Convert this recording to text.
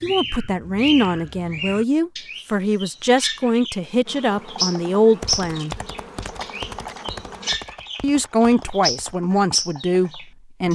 You won't put that rein on again, will you? For he was just going to hitch it up on the old plan. Use going twice when once would do.